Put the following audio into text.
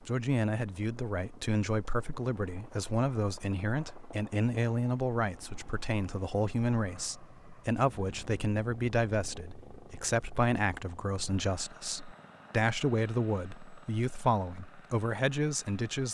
Georgiana had viewed the right to enjoy perfect liberty as one of those inherent and inalienable rights which pertain to the whole human race, and of which they can never be divested, except by an act of gross injustice. Dashed away to the wood, the youth following, over hedges and ditches